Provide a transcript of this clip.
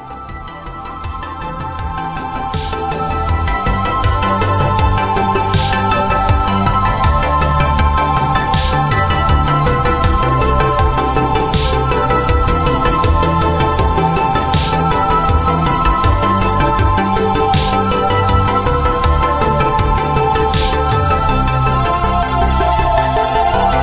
(no speech)